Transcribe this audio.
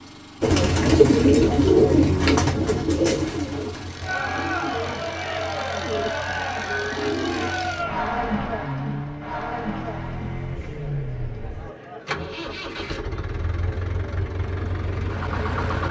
(no speech)